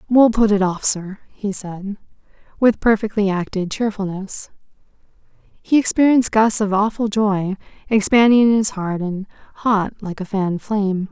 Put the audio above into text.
"We'll put it off, sir," he said, with perfectly acted cheerfulness. He experienced gusts of awful joy, expanding in his heart and hot like a fan flame.